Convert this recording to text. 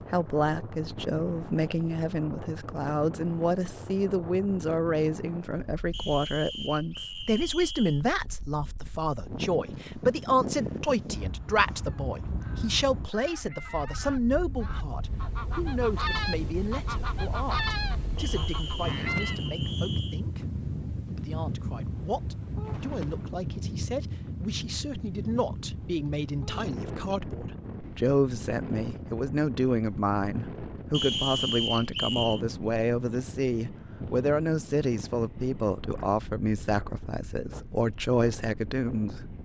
How black is Jove making heaven with his clouds, and what a sea the winds are raising from every quarter at once. "There is wisdom in that," laughed the father, Joy. But the aunt said, "Toity, and drat the boy." "He shall play," said the father, "some noble part. Who knows but it may be in letters or art? 'Tis a dignified business to make folk think." But the aunt cried, "What? Do I look like it?" he said, which he certainly did not, being made entirely of cardboard. "Jove sent me. It was no doing of mine. Who could possibly want to come all this way over the sea, where there are no cities full of people to offer me sacrifices or choice hecatombs?